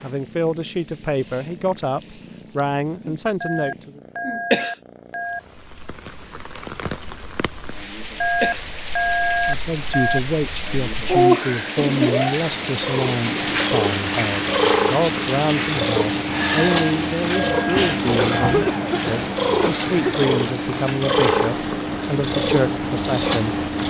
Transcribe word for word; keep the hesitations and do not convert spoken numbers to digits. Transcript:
Having filled a sheet of paper, he got up, rang, and sent a note to the... I begged you to wait the opportunity of forming an illustrious alliance with Tarnhelm. Gods grant and help! Only there is cruelty in them. Yes, the sweet dreams of becoming a bishop, and of the church procession.